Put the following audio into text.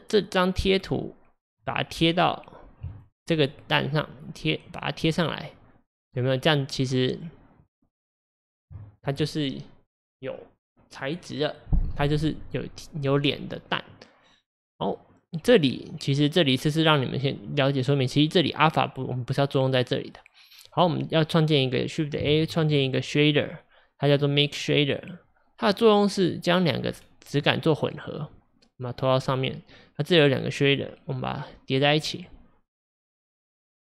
这张贴图，把它贴到这个蛋上，把它贴上来，有没有？这样其实它就是有材质了，它就是有脸的蛋。哦，这里其实这里是让你们先了解说明，其实这里 alpha 我们不是要作用在这里的。好，我们要创建一个 Shift A 创建一个 shader， 它叫做 Make Shader， 它的作用是将两个质感做混合，我们把它拖到上面。它这里有两个 shader， 我们把它叠在一起。